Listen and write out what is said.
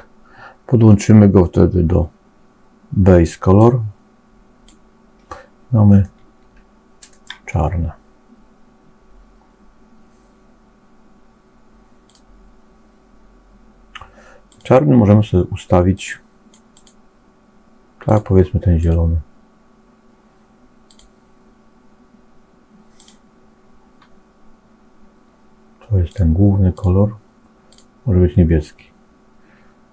Podłączymy go wtedy do Base Color. Mamy czarne. Czarny możemy sobie ustawić, tak powiedzmy ten zielony. To jest ten główny kolor, może być niebieski.